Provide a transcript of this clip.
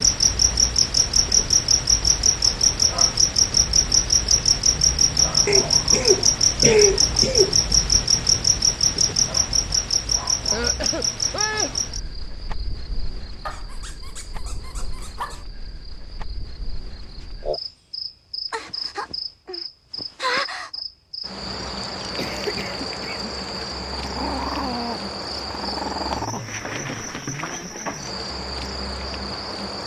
(no speech)